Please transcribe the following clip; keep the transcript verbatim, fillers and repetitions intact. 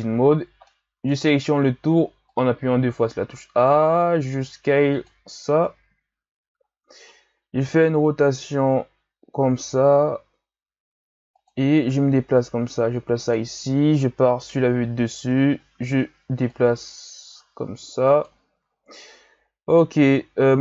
mode. Je sélectionne le tour en appuyant deux fois sur la touche A. Je scale ça. Je fais une rotation comme ça. Et je me déplace comme ça. Je place ça ici. Je pars sur la vue de dessus. Je déplace comme ça. Ok. Euh,